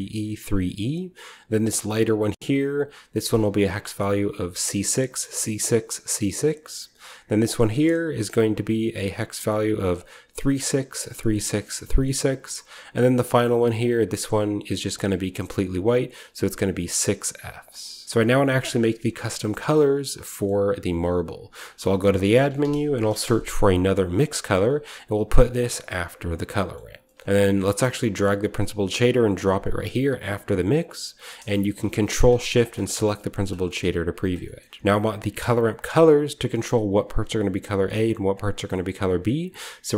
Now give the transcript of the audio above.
E3E. Then this lighter one here, this one will be a hex value of C6, C6, C6. Then this one here is going to be a hex value of 36, 36, 36. And then the final one here, this one is just going to be completely white, so it's going to be 6 Fs. So I now want to actually make the custom colors for the marble. So I'll go to the add menu and I'll search for another mix color, and we'll put this after the color ramp. And then let's actually drag the principled shader and drop it right here after the mix. And you can Control Shift and select the principled shader to preview it. Now I want the color ramp colors to control what parts are going to be color A and what parts are going to be color B. So